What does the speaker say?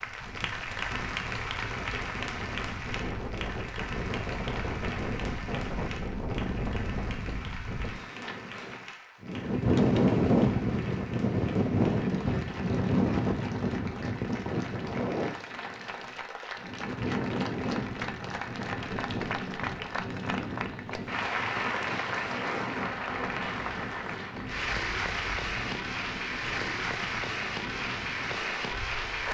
(no speech)